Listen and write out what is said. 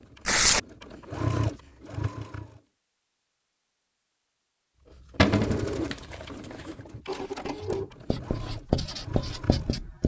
(no speech)